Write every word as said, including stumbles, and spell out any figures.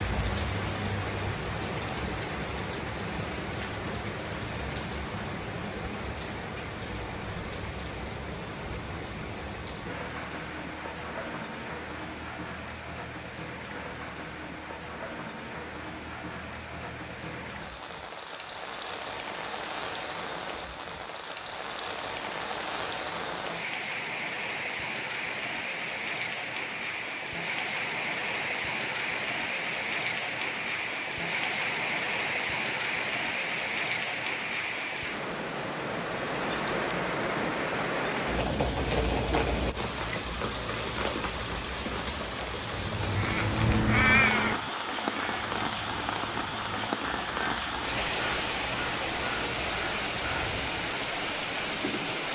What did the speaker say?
(no speech)